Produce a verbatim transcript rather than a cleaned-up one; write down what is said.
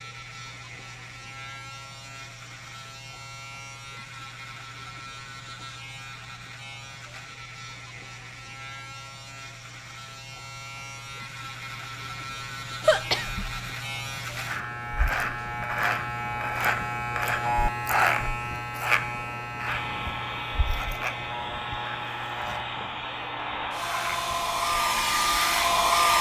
(no speech)